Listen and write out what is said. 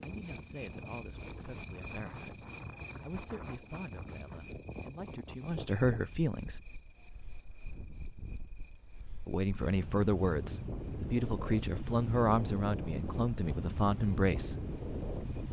I need not say that all this was excessively embarrassing. I was certainly fond of Layla, and liked her too much to hurt her feelings. Waiting for any further words, the beautiful creature flung her arms around me and clung to me with a fond embrace.